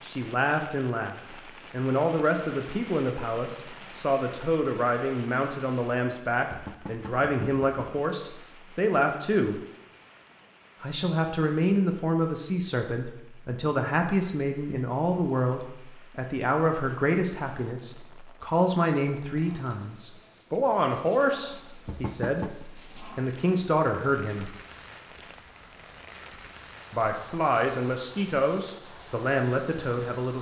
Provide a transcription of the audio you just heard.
She laughed and laughed, and when all the rest of the people in the palace saw the toad arriving mounted on the lamb's back and driving him like a horse, they laughed too. "I shall have to remain in the form of a sea serpent until the happiest maiden in all the world, at the hour of her greatest happiness, calls my name 3 times. "Go on, horse," he said, and the king's daughter heard him. "By flies and mosquitoes," the lamb let the toad have a little